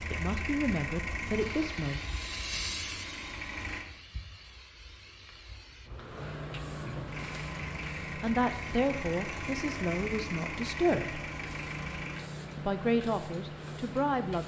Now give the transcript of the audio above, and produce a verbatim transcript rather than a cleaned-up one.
It must be remembered that at this moment and that, therefore, Missus Lowe was not disturbed by great offers to bribe Love